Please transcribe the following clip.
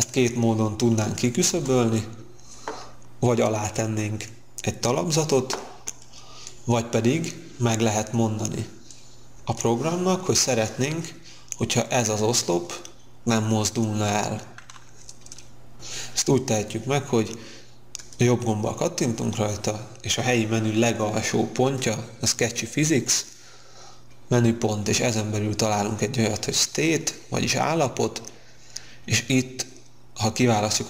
Ezt két módon tudnánk kiküszöbölni, vagy alátennénk egy talapzatot, vagy pedig meg lehet mondani a programnak, hogy szeretnénk, hogyha ez az oszlop nem mozdulna el. Ezt úgy tehetjük meg, hogy a jobb gombbal kattintunk rajta, és a helyi menü legalsó pontja, a Sketchy Physics menüpont, és ezen belül találunk egy olyat, hogy State, vagyis állapot, és itt, ha kiválasztjuk